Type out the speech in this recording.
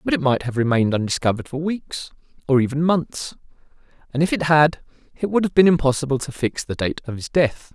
but it might have remained undiscovered for weeks, or even months. And if it had, it would have been impossible to fix the date of his death.